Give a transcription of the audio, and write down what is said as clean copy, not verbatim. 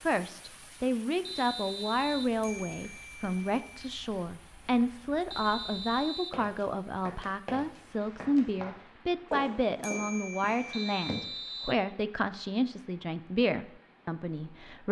First, they rigged up a wire railway from wreck to shore and slid off a valuable cargo of alpaca, silks, and beer bit by bit along the wire to land, where they conscientiously drank the beer. Company